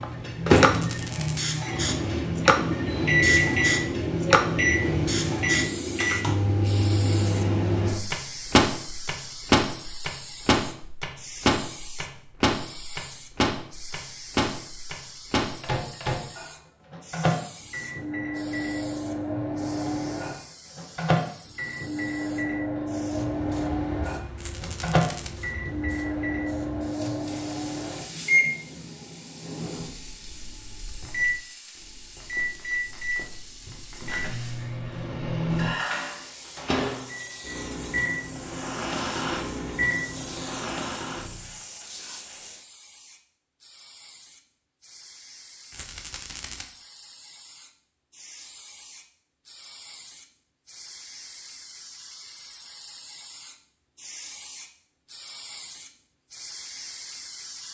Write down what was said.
(no speech)